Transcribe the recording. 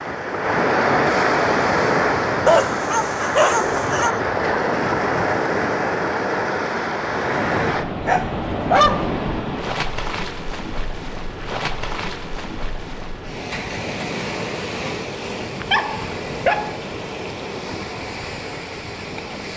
(no speech)